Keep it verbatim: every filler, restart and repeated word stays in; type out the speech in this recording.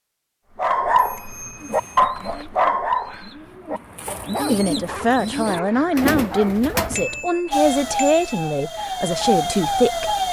Even it a fair trial, and I now denounce it unhesitatingly as a shade too thick.